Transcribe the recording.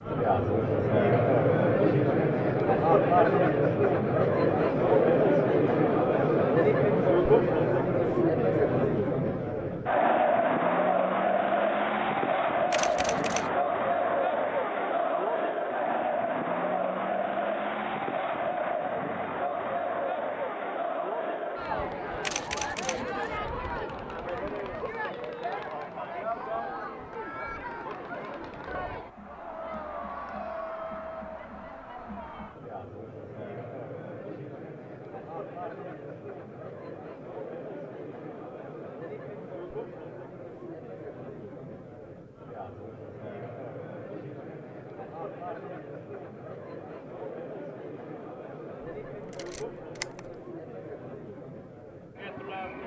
(no speech)